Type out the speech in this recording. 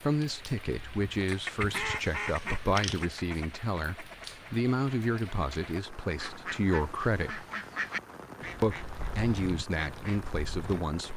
From this ticket, which is first checked up by the receiving teller, the amount of your deposit is placed to your credit book and use that in place of the ones